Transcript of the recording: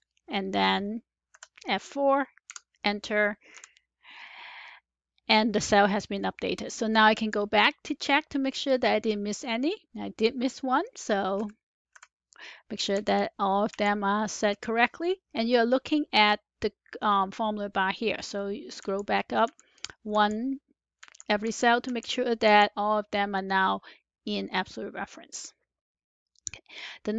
and then F4, enter, and the cell has been updated. So now I can go back to check to make sure that I didn't miss any. I did miss one, so make sure that all of them are set correctly. And you're looking at the formula bar here. So you scroll back up every cell to make sure that all of them are now in absolute reference. Okay. The